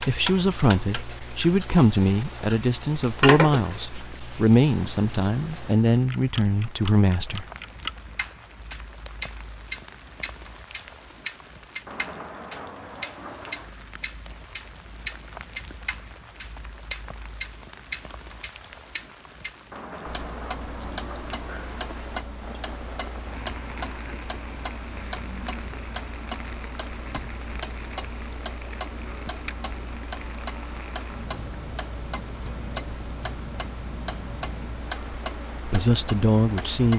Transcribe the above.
If she was affronted, she would come to me at a distance of 4 miles, remain some time, and then return to her master. Possessed a dog which seemed